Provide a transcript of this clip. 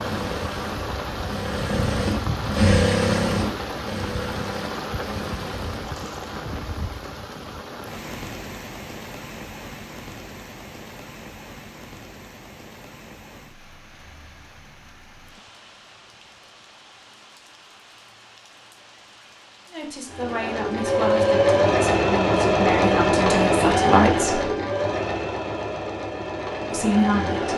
Notice the rain on as well as the clouds of Mary Hampton and the satellites. Seen how